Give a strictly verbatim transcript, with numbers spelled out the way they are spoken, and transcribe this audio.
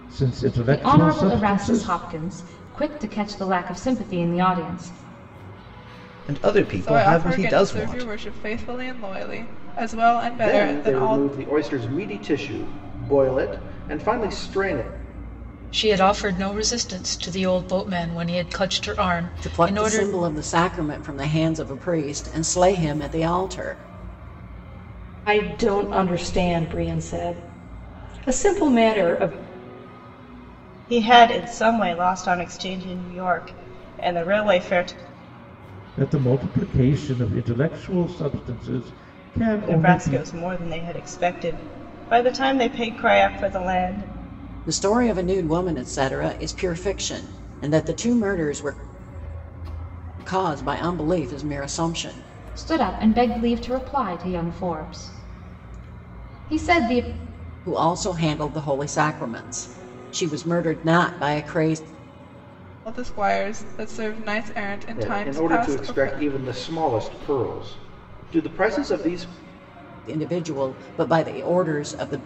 Since intellectual The Honorable Erastus Hopkins, quick to catch the lack of sympathy in the audience. And other people so have what he does want. Serve your worship faithfully and loyally, as well and better then than all. Then they remove the oyster's meaty tissue, boil it, and finally strain it. She had offered no resistance to the old boatman when he had clutched her arm to pluck in order the symbol of the sacrament from the hands of a priest and slay him at the altar. I don't understand, Brian said. A simple matter of... He had in some way lost on exchange in New York, and the railway fare to... that the multiplication of intellectual substances can Nebraska was more than they had expected. By the time they paid Crayak for the land... The story of a nude woman, et cetera is pure fiction, and that the two murders were caused by unbelief is mere assumption. Stood up and begged leave to reply to young Forbes. He said the... who also handled the holy sacraments. She was murdered not by a crazed... of the squires that served knights errant in times past. In order to extract even the smallest pearls. To the presence of these... individual, but by the orders of the